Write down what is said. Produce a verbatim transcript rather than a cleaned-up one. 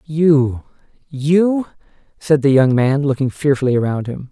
You, you, said the young man, looking fearfully around him.